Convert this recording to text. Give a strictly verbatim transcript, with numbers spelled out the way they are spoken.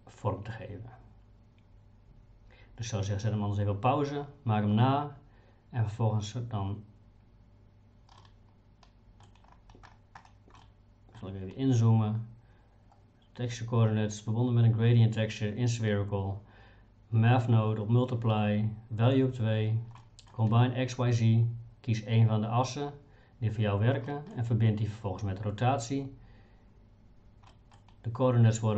vorm te geven. Dus zo zeggen, zet hem anders even op pauze, maak hem na en vervolgens dan zal ik even inzoomen. Texture coordinates verbonden met een gradient texture in spherical. Math node op multiply, value op twee, combine x, y, z. Kies één van de assen die voor jou werken en verbind die vervolgens met rotatie. De coordinates worden